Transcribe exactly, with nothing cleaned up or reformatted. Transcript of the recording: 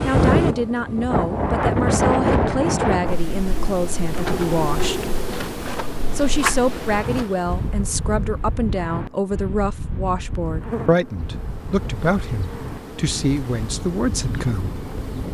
Now Dinah did not know but that Marcella had placed Raggedy in the clothes hamper to be washed. So she soaped Raggedy well and scrubbed her up and down over the rough washboard. Frightened, looked about him to see whence the words had come.